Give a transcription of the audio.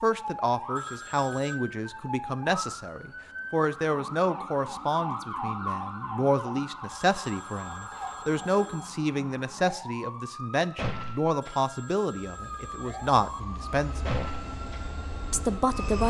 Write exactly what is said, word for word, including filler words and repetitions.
First it offers is how languages could become necessary, for as there was no correspondence between men, nor the least necessity for any, there is no conceiving the necessity of this invention, nor the possibility of it, if it was not indispensable. It's the butt of the right